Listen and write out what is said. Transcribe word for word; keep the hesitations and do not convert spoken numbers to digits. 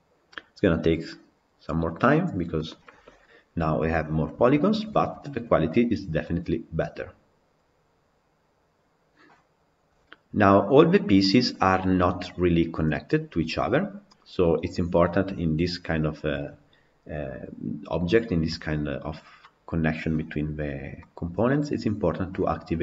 It's gonna take some more time because now we have more polygons, but the quality is definitely better. Now all the pieces are not really connected to each other, so it's important in this kind of uh, uh, object, in this kind of connection between the components, it's important to activate